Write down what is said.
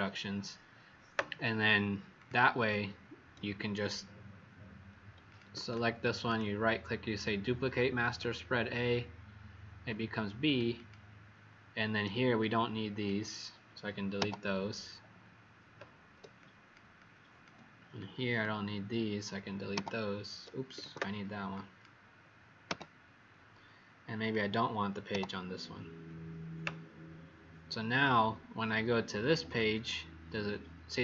instructions, and then that way you can just select this one, you right click, you say duplicate master spread A, it becomes B, and then here we don't need these, so I can delete those. And here I don't need these, I can delete those. Oops, I need that one. And maybe I don't want the page on this one. So now when I go to this page, does it